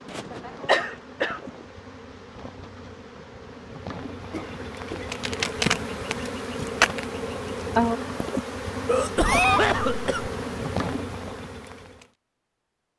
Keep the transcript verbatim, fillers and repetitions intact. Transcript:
Oh.